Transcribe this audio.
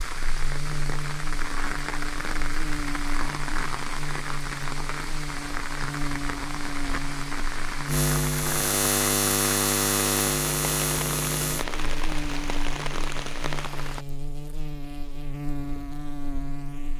(no speech)